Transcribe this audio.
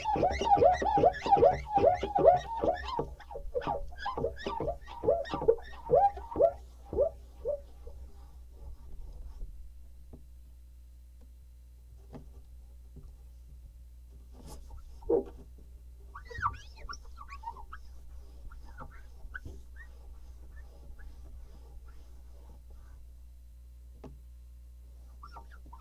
(no speech)